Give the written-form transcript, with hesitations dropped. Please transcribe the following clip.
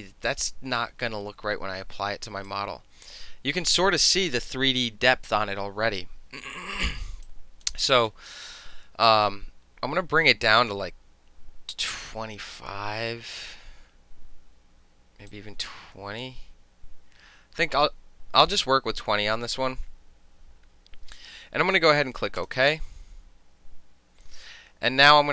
that's not going to look right when I apply it to my model. You can sort of see the 3D depth on it already. So I'm going to bring it down to like 25, maybe even 20. I think I'll just work with 20 on this one. And I'm going to go ahead and click OK. And now I'm going